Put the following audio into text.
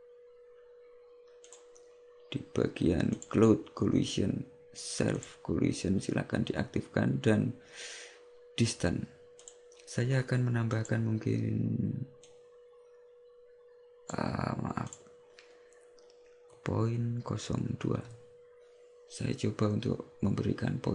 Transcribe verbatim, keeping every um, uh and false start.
Di bagian cloud collision, self collision silakan diaktifkan, dan distance saya akan menambahkan mungkin uh, maaf poin nol dua. Saya coba untuk memberikan poin